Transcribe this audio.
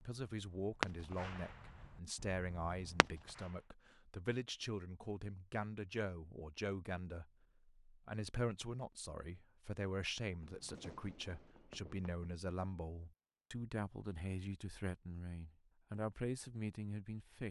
Because of his walk and his long neck and staring eyes and big stomach, the village children called him Gander Joe, or Joe Gander, and his parents were not sorry, for they were ashamed that such a creature should be known as a Lambole. Too dappled and hazy to threaten rain, and our place of meeting had been fixed.